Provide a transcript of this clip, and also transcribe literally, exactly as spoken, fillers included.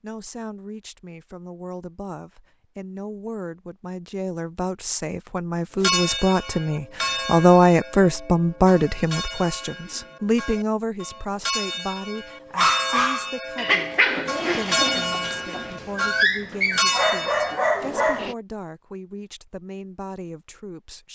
No sound reached me from the world above, and no word would my jailer vouchsafe when my food was brought to me, although I at first bombarded him with questions. Leaping over his prostrate body, I seized the cudgel and finished the monster before he could regain his feet. Just before dark we reached the main body of troops